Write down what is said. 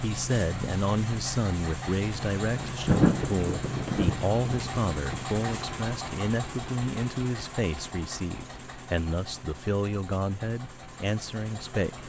He said, and on his son with rays direct shone full, he all his father, full expressed ineffably into his face received, and thus the filial Godhead answering spake.